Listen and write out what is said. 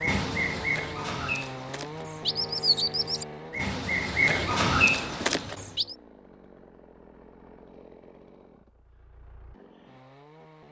(no speech)